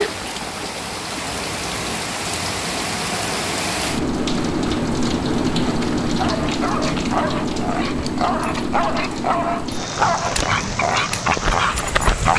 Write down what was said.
(no speech)